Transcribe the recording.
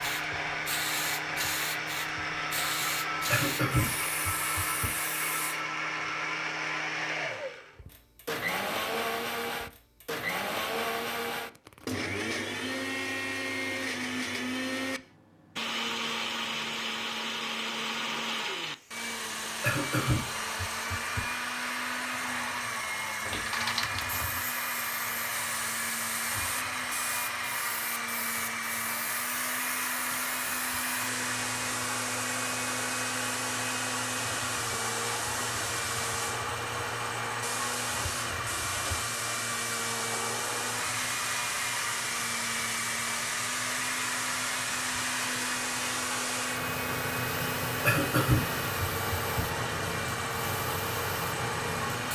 (no speech)